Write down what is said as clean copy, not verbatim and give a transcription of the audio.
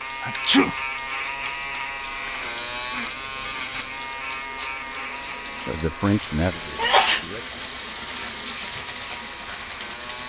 Achoo! The French navigator.